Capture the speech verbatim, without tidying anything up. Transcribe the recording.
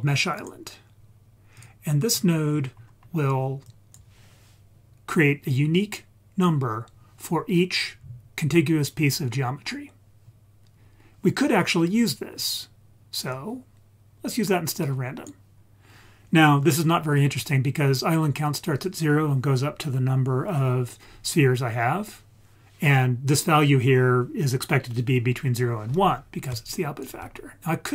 Mesh Island. And this node will create a unique number for each contiguous piece of geometry. We could actually use this, so let's use that instead of random. Now, this is not very interesting because island count starts at zero and goes up to the number of spheres I have. And this value here is expected to be between zero and one because it's the output factor. Now, I could